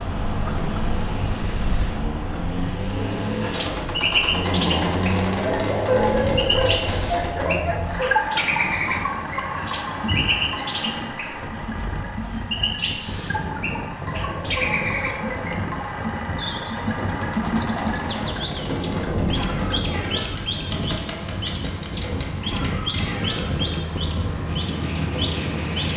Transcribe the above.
(no speech)